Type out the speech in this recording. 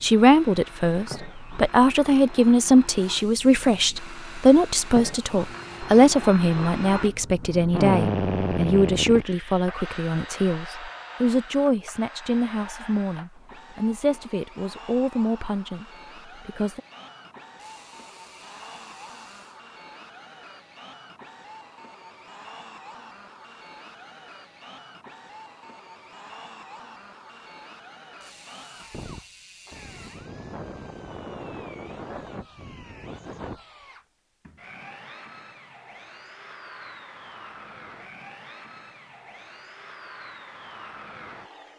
She rambled at first, but after they had given her some tea she was refreshed, though not disposed to talk. A letter from him might now be expected any day, and he would assuredly follow quickly on its heels. It was a joy snatched in the house of mourning, and the zest of it was all the more pungent, because